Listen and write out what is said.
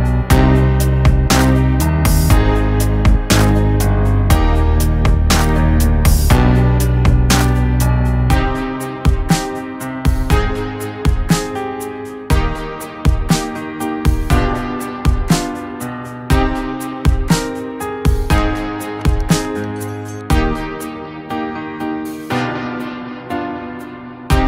(no speech)